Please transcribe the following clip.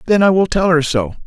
Then I will tell her so.